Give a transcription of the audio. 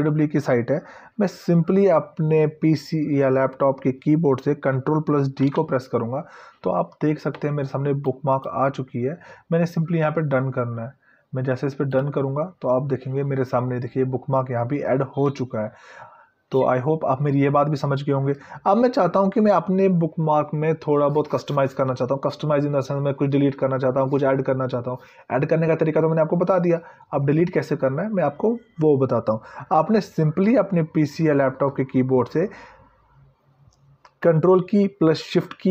W की site है, मैं सिंपली अपने पीसी या लैपटॉप के कीबोर्ड से Ctrl+D को प्रेस करूँगा तो आप देख सकते हैं मेरे सामने बुकमार्क आ चुकी है। मैंने सिंपली यहाँ पे डन करना है। मैं जैसे इस पर डन करूँगा तो आप देखेंगे मेरे सामने देखिए बुकमार्क यहाँ भी ऐड हो चुका है। तो आई होप आप मेरी ये बात भी समझ गए होंगे। अब मैं चाहता हूँ कि मैं अपने बुकमार्क में थोड़ा बहुत कस्टमाइज़ करना चाहता हूँ। कस्टमाइज इन द सेंस मैं कुछ डिलीट करना चाहता हूँ, कुछ ऐड करना चाहता हूँ। ऐड करने का तरीका तो मैंने आपको बता दिया, अब डिलीट कैसे करना है मैं आपको वो बताता हूँ। आपने सिंपली अपने पीसी या लैपटॉप के कीबोर्ड से Ctrl की +Shift की